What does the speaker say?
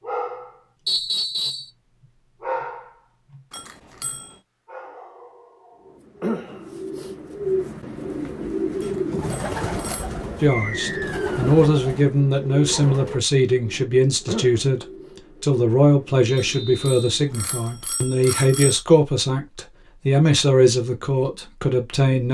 be honest, an order was given that no similar proceeding should be instituted till the royal pleasure should be further signified. In the Habeas Corpus Act, the emissaries of the court could obtain